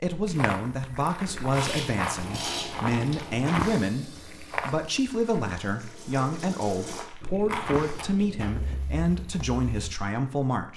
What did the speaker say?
It was known that Bacchus was advancing, men and women, but chiefly the latter, young and old, poured forth to meet him and to join his triumphal march.